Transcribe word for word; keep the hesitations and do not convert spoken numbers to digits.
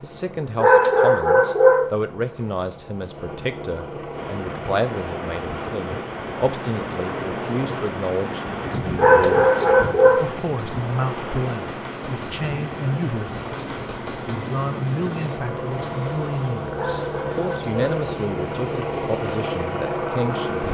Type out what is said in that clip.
The second House of Commons, though it recognised him as protector and would gladly have made him king, obstinately refused to acknowledge his new lords. A force in Mount Pelée, if chained and utilized, would run a million factories in a million years. The court unanimously rejected the proposition that the king should be